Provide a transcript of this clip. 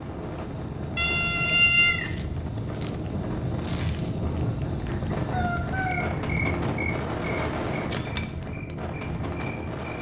(no speech)